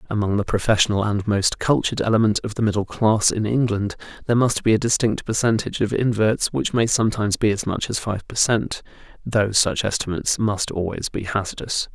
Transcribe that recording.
Among the professional and most cultured element of the middle class in England, there must be a distinct percentage of inverts, which may sometimes be as much as 5%, though such estimates must always be hazardous.